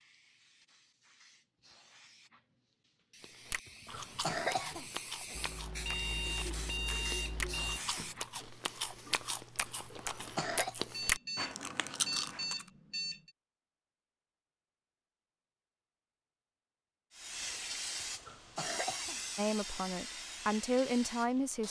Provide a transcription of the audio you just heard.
Name upon it, until in time his